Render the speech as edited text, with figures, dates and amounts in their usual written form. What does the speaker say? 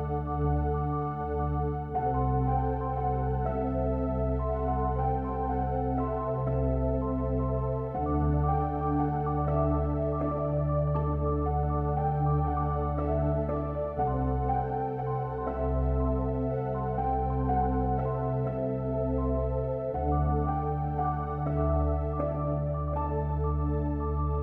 (no speech)